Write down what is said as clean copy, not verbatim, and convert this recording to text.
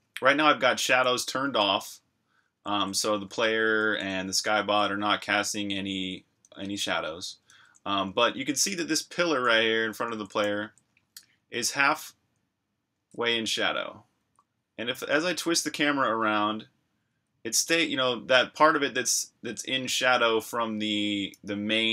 Right now I've got shadows turned off, so the player and the Skybot are not casting any shadows. But you can see that this pillar right here in front of the player is halfway in shadow. And as I twist the camera around, that part of it that's in shadow from the main